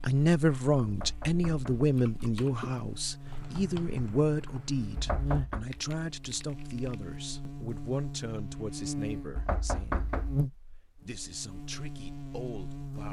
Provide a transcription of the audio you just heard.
I never wronged any of the women in your house, either in word or deed, and I tried to stop the others. With one turn towards his neighbor, saying, "This is some tricky old